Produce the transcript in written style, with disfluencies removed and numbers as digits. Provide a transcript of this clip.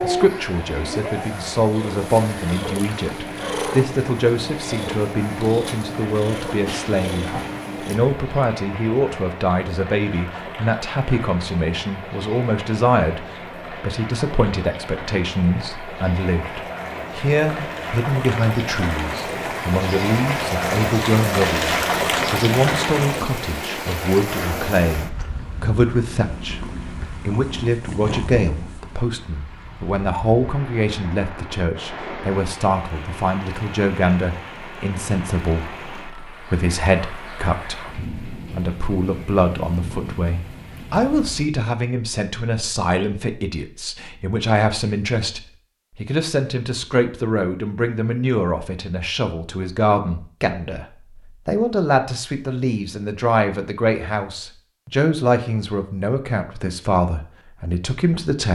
Scriptural Joseph had been sold as a bondman into Egypt. This little Joseph seemed to have been brought into the world to be a slave. In all propriety he ought to have died as a baby, and that happy consummation was almost desired, but he disappointed expectations and lived. Here, hidden behind the trees, among the leaves of overgrown rubbish, was a one-storey cottage of wood and clay, covered with thatch, in which lived Roger Gale, the postman. But when the whole congregation left the church, they were startled to find little Joe Gander insensible, with his head cut, and a pool of blood on the footway. "I will see to having him sent to an asylum for idiots, in which I have some interest. He could have sent him to scrape the road and bring the manure off it in a shovel to his garden." "Gander, they want a lad to sweep the leaves in the drive at the great house." Joe's likings were of no account with his father, and he took him to the town